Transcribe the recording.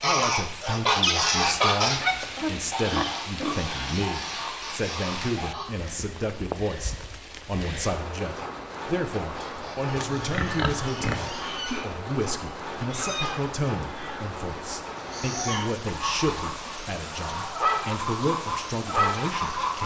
I like to fight you if you're strong, instead of you thanking me," said Vancouver in a seductive voice, on one side of Jack. Therefore, on his return to his hotel, he ordered whiskey in a sepulchral tone of voice. "Make them what they should be," added John, "and for want of stronger combination